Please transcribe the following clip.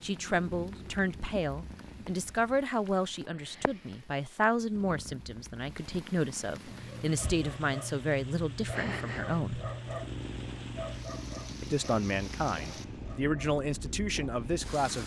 She trembled, turned pale, and discovered how well she understood me by 1,000 more symptoms than I could take notice of, in a state of mind so very little different from her own. On mankind. The original institution of this class of